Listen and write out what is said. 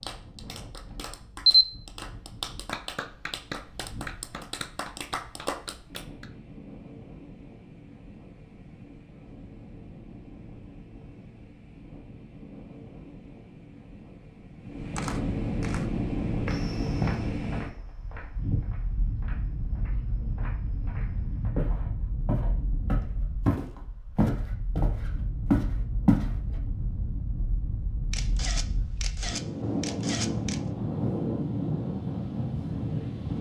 (no speech)